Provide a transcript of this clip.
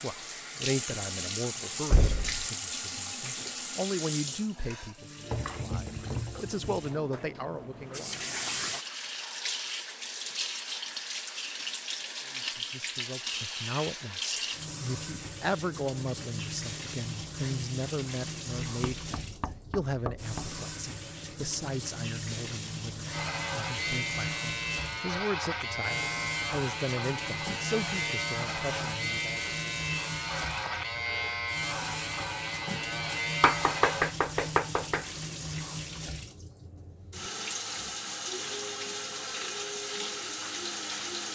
Well, it ain't that I'm in a mortal hurry, said Mr. Dawson. Only when you do pay people to look alive, it's as well to know that they are looking alive. Mr. Rokesmith now at last, and if you ever go a-muddling yourself again with things never met nor made right, you'll have an apoplexy. Besides, I am more than your liberty. You can thank my friend. His words at the time, I was then an infant, but so deep was their impression on me that I was